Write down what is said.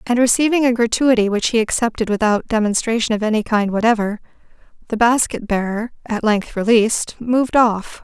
and receiving a gratuity which he accepted without demonstration of any kind whatever, the basket-bearer, at length released, moved off.